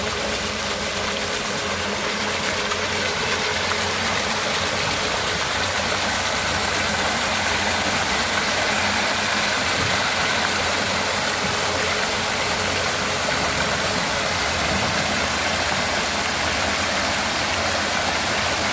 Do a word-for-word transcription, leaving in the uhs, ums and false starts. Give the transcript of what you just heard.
(no speech)